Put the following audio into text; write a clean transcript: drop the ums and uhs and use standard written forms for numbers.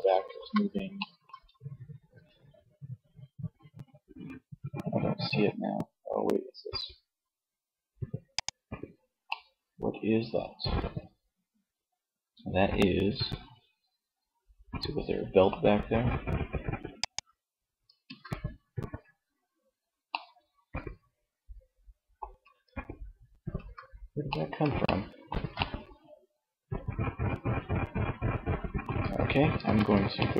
Zach is moving. I don't see it now. Oh wait, what's this? What is that? That is... So was there a belt back there? Where did that come from? Okay, I'm going to go